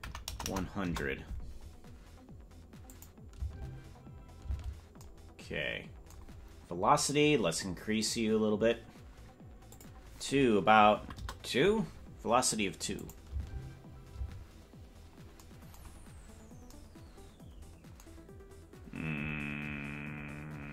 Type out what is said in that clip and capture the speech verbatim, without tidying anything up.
one hundred. Okay. Velocity, let's increase you a little bit. To about two? Velocity of two.